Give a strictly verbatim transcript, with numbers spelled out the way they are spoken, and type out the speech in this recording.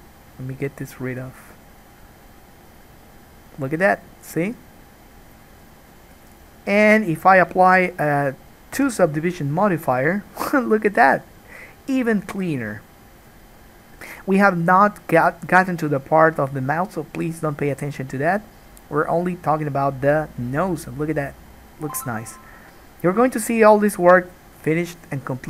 Let me get this rid of. Look at that, see? And if I apply a two subdivision modifier, look at that, even cleaner. We have not got gotten to the part of the mouth, so please don't pay attention to that. We're only talking about the nose. Look at that, looks nice. You're going to see all this work finished and complete